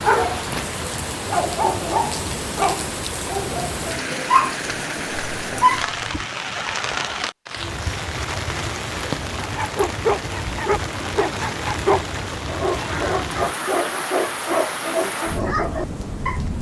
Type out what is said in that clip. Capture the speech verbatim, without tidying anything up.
(no speech)